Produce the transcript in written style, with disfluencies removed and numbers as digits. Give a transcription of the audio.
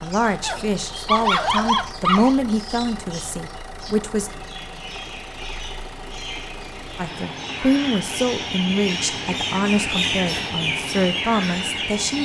A large fish swallowed Tommy the moment he fell into the sea, which was Arthur. Queen was so enraged at the honors conferred on Sir Thomas that she